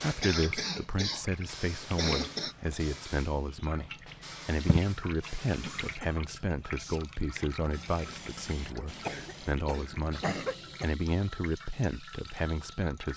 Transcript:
After this, the prince set his face homeward, as he had spent all his money, and he began to repent of having spent his gold pieces on advice that seemed worth all his money.